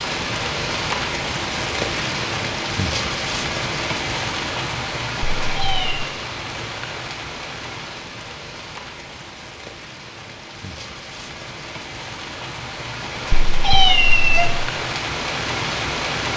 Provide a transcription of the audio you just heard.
(no speech)